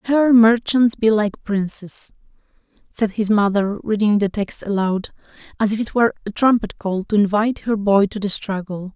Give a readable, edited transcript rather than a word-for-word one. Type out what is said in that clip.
"Her merchants be like princes," said his mother, reading the text aloud, as if it were a trumpet call to invite her boy to the struggle.